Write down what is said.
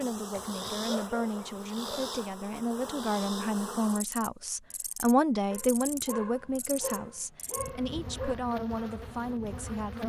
of the wickmaker and the Burney children played together in a little garden behind the Cromer's house. And one day they went into the wickmaker's house, and each put on one of the fine wigs he had for